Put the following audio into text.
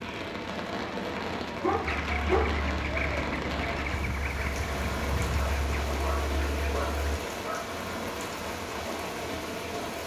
(no speech)